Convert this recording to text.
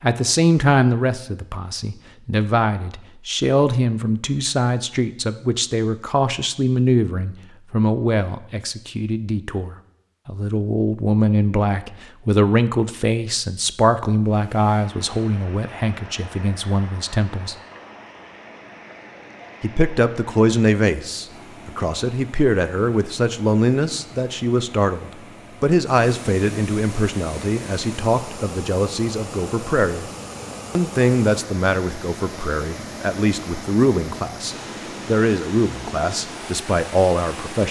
At the same time, the rest of the posse, divided, shelled him from 2 side streets up which they were cautiously maneuvering from a well-executed detour. A little old woman in black, with a wrinkled face and sparkling black eyes, was holding a wet handkerchief against one of his temples. He picked up the cloisonné vase. Across it he peered at her with such loneliness that she was startled. But his eyes faded into impersonality as he talked of the jealousies of Gopher Prairie. One thing that's the matter with Gopher Prairie, at least with the ruling class. There is a ruling class, despite all our professions.